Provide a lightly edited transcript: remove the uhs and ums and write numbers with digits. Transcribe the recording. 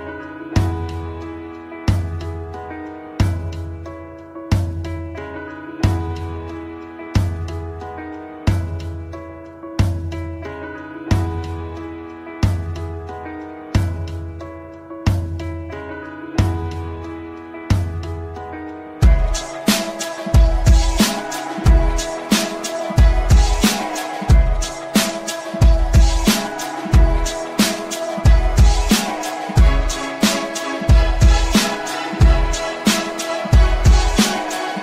(no speech)